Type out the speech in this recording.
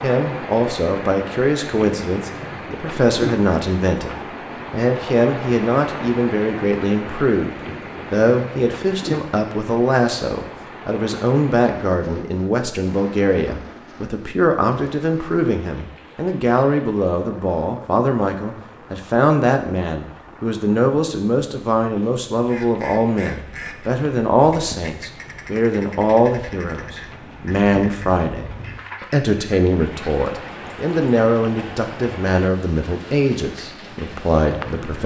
Him, also, by a curious coincidence, the professor had not invented, and him he had not even very greatly improved, though he had fished him up with a lasso out of his own back garden in western Bulgaria, with the pure object of improving him. In the gallery below the ball Father Michael had found that man who was the noblest and most divine and most lovable of all men, better than all the saints, greater than all the heroes, Man Friday. "Entertaining retort, in the narrow and deductive manner of the Middle Ages," replied the professor.